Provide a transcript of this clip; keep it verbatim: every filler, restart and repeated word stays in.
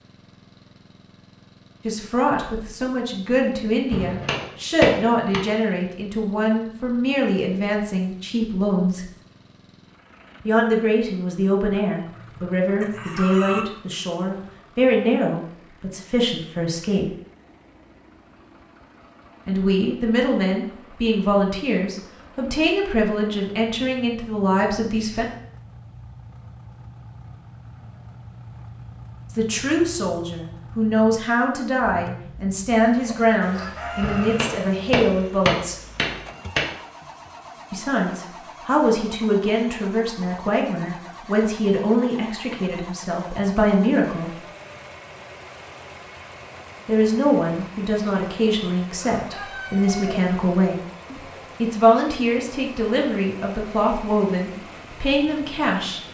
is fraught with so much good to India, should not degenerate into one for merely advancing cheap loans. Beyond the grating was the open air, the river, the daylight, the shore, very narrow, but sufficient for escape. And we, the middlemen, being volunteers, obtain the privilege of entering into the lives of these fellows. The true soldier who knows how to die and stand his ground in the midst of a hail of bullets. Besides, how was he to again traverse that quagmire, whence he had only extricated himself as by a miracle? There is no one who does not occasionally accept in this mechanical way. Its volunteers take delivery of the cloth woven, paying them cash